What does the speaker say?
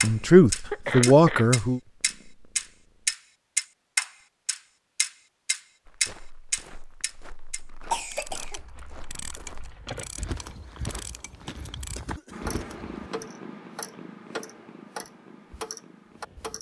In truth, the walker who...